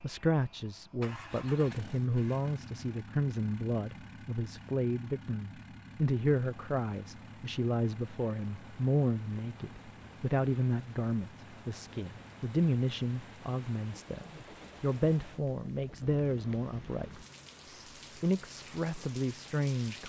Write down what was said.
A scratch is worth but little to him who longs to see the crimson blood of his flayed victim, and to hear her cries as she lies before him, more than naked, without even that garment, the skin. The diminution augments them. Your bent form makes theirs more upright. Inexpressibly strange